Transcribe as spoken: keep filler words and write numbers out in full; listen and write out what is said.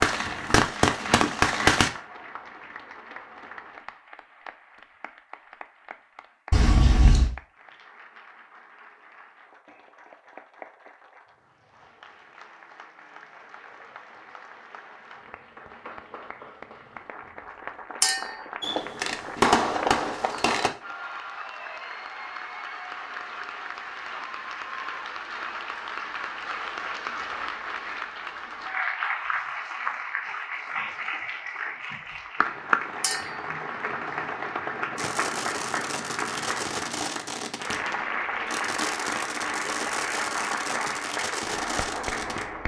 (no speech)